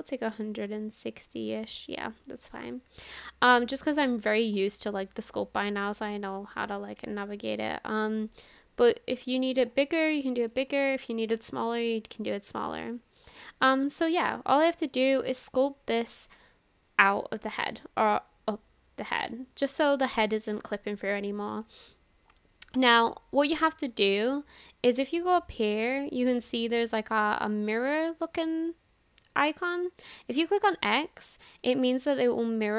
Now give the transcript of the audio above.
take 160-ish. Yeah, that's fine. Just because I'm very used to like the scope by now, so I know how to like navigate it. But if you need it bigger, you can do it bigger. If you need it smaller, you can do it smaller. So yeah, all I have to do is sculpt this out of the head, or up the head, just so the head isn't clipping through anymore. Now, what you have to do is, if you go up here, you can see there's like a mirror looking icon. If you click on X, it means that it will mirror